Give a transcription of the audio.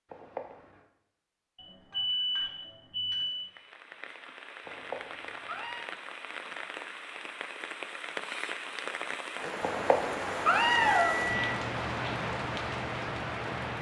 (no speech)